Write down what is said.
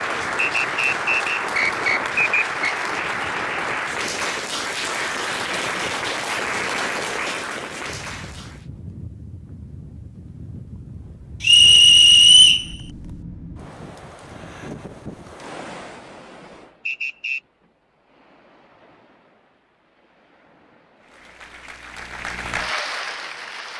(no speech)